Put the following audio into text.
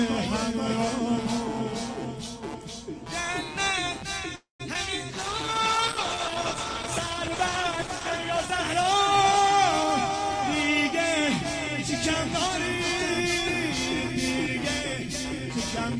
(no speech)